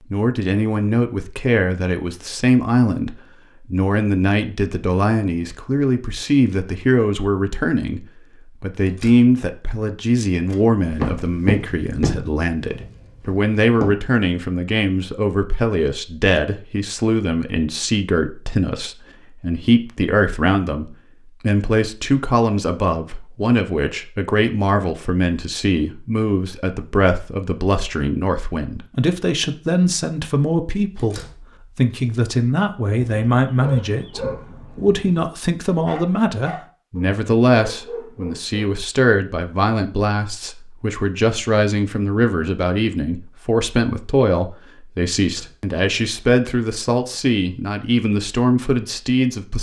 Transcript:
Nor did anyone note with care that it was the same island, nor in the night did the Doliones clearly perceive that the heroes were returning, but they deemed that Pelagesian warmen of the Macrians had landed. For when they were returning from the games over Peleus dead, he slew them in sea-girt Tinus, and heaped the earth round them, and placed 2 columns above, one of which, a great marvel for men to see, moves at the breath of the blustering north wind. And if they should then send for more people, thinking that in that way they might manage it, would he not think them all the madder? Nevertheless, when the sea was stirred by violent blasts, which were just rising from the rivers about evening, forespent with toil, they ceased. And as she sped through the salt sea, not even the storm-footed steeds of